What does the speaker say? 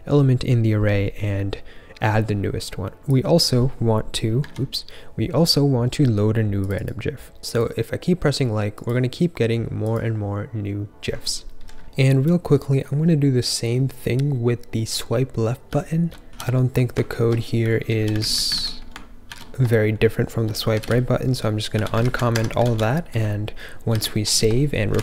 element in the array and add the newest one. We also want to load a new random GIF. So if I keep pressing like, we're going to keep getting more and more new GIFs. And real quickly, I'm going to do the same thing with the swipe left button. I don't think the code here is very different from the swipe right button, so I'm just going to uncomment all that, and once we save and